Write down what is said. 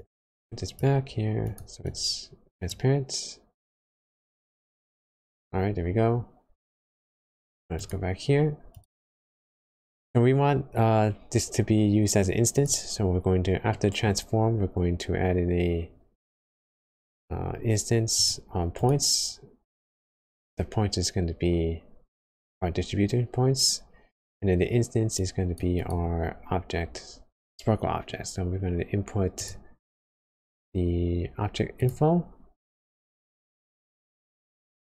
this back here so it's transparent. Alright, there we go. Let's go back here. So we want this to be used as an instance, so we're going to, after transform, we're going to add in a instance on points. The point is going to be our distributed points, and then the instance is going to be our object, Sparkle object. So we're going to input the object info,